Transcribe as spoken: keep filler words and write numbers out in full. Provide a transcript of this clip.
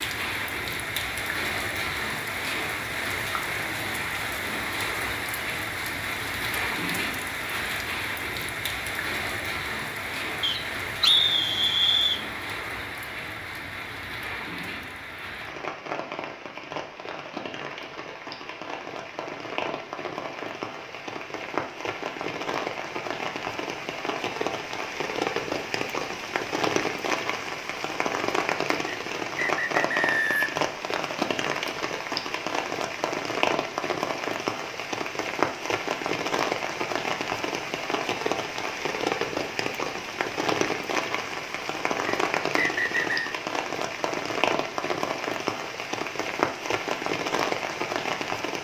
(no speech)